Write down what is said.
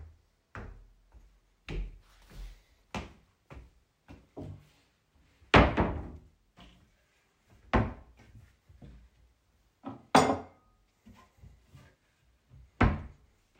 (no speech)